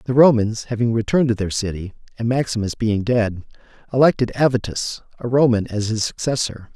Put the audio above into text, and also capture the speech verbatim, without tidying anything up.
The Romans, having returned to their city, and Maximus being dead, elected Avitus, a Roman, as his successor.